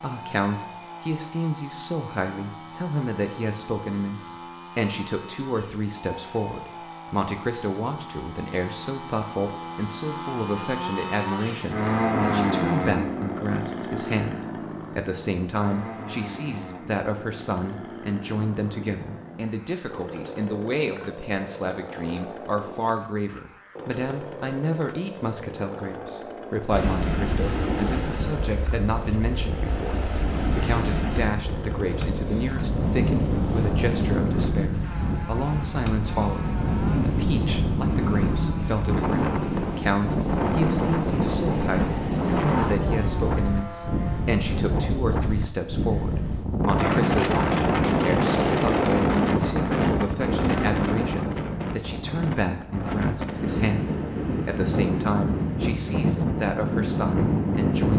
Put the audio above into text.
"Ah, Count, he esteems you so highly, tell him that he has spoken amiss." And she took 2 or 3 steps forward. Monte Cristo watched her with an air so thoughtful and so full of affectionate admiration that she turned back and grasped his hand. At the same time she seized that of her son and joined them together. And the difficulties in the way of the Pan Slavic dream are far graver. "Madame, I never eat muscatel grapes," replied Monte Cristo, as if the subject had not been mentioned before. The Countess dashed the grapes into the nearest thicket with a gesture of despair. A long silence followed. The peach, like the grapes, fell to the ground. "Count, he esteems you so highly, tell him that he has spoken amiss." And she took 2 or 3 steps forward. Monte Cristo watched her with an air so thoughtful and so full of affectionate admiration that she turned back and grasped his hand. At the same time she seized that of her son and joined